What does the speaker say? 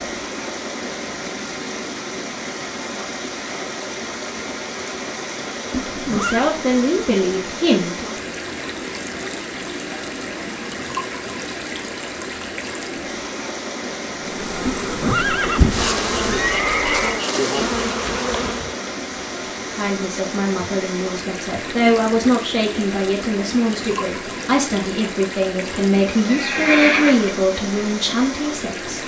And so then we believed him. Kindly said my mother in law's letter, though I was not shaken by it in the smallest degree. I study everything that can make me useful and agreeable to your enchanting sex.